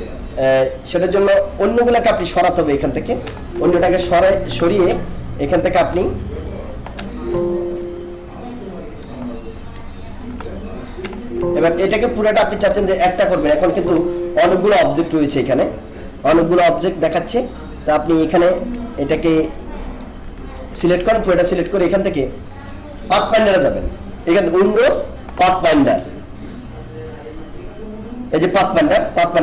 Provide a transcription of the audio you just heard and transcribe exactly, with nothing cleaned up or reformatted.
সেটার জন্য অন্যগুলোকে আপনি সরাতে হবে এখান থেকে, অন্যটাকে সরাই সরিয়ে এখান থেকে আপনি এবার এটাকে পুরোটা আপনি চাচ্ছেন যে একটা করবেন। এখন কিন্তু অনেকগুলো অবজেক্ট রয়েছে, এখানে অনেকগুলো অবজেক্ট দেখাচ্ছে। তা আপনি এখানে এটাকে সিলেক্ট করেন, পুরোটা সিলেক্ট করে এখান থেকে পাথ ফাইন্ডারে যাবেন, এখানে উইন্ডোজ পাথ ফাইন্ডার, এই যে পাথ ফাইন্ডার পাথ